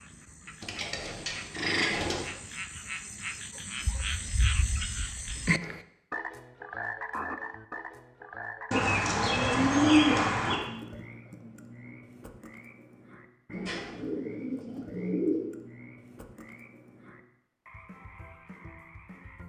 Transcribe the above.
(no speech)